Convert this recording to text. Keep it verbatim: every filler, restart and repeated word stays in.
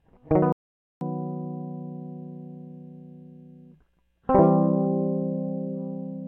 (no speech)